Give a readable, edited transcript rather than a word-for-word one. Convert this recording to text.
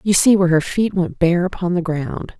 You see where her feet went bare upon the ground.